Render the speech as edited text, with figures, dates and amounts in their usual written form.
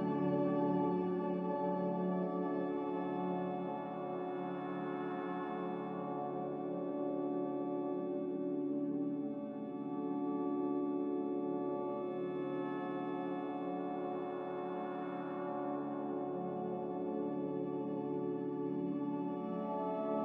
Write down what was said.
(no speech)